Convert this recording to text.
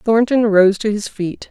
Thornton rose to his feet.